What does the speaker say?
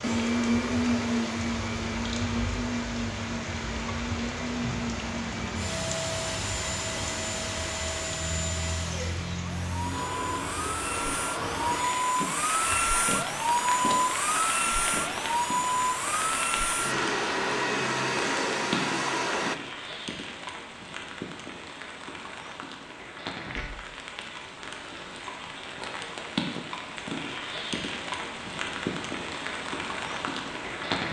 (no speech)